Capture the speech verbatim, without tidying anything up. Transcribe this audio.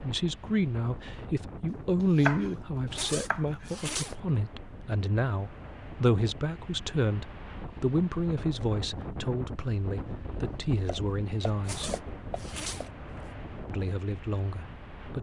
This is green now, if you only knew how I've set my heart upon it. And now, though his back was turned, the whimpering of his voice told plainly that tears were in his eyes. He would have lived longer, but